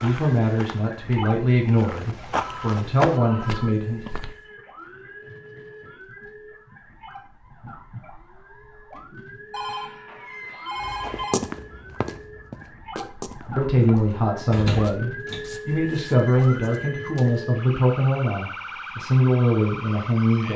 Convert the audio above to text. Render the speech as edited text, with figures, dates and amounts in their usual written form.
These were matters not to be lightly ignored, for until one has made him... irritatingly hot summer day, you may discover in the darkened coolness of the Tokenauna a single lily in a hanging